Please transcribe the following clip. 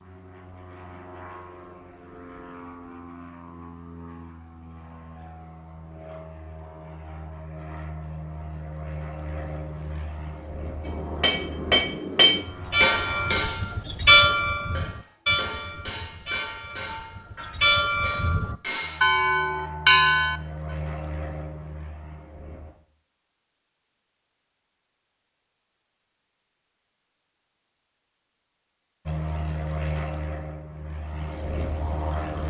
(no speech)